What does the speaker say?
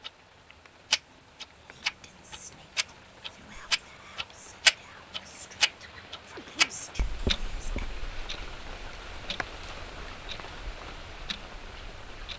He can sneak throughout the house and down the street for close 2 years.